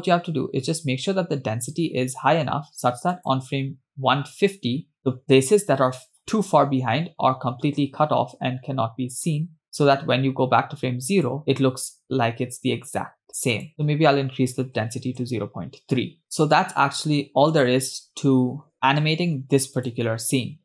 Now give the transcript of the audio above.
you have to do is just make sure that the density is high enough such that on frame 150, the places that are too far behind are completely cut off and cannot be seen, so that when you go back to frame 0, it looks like it's the exact same. So maybe I'll increase the density to 0.3. So that's actually all there is to animating this particular scene.